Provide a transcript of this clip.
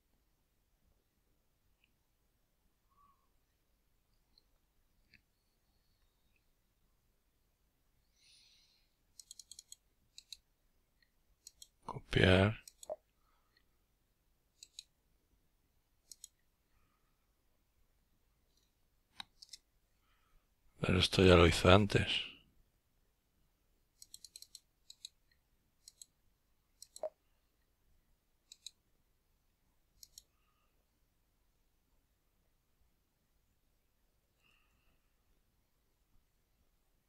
Copiar. Pero esto ya lo hizo antes.